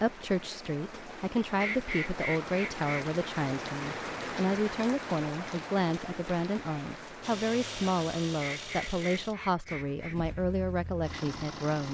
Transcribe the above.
Up Church Street, I contrived to peep at the old gray tower where the chimes rang, and as we turned the corner, I glanced at the Brandon Arms. How very small and low that palatial hostelry of my earlier recollections had grown.